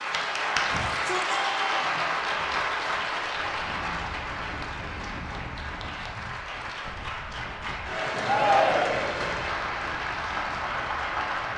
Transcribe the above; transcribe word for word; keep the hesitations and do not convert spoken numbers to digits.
(no speech)